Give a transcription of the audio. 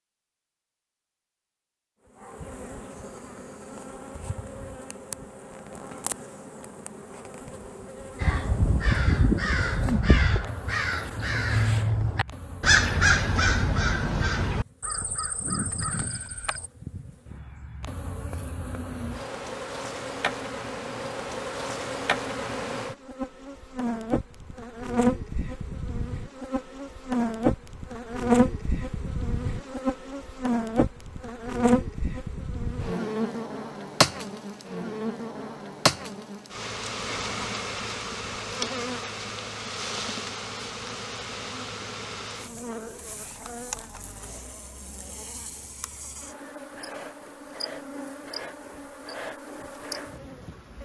(no speech)